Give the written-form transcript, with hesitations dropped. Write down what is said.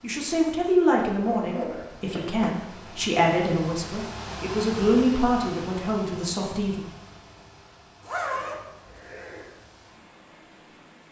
You shall say whatever you like in the morning, if you can," she added in a whisper. It was a gloomy party that went home to the soft evening.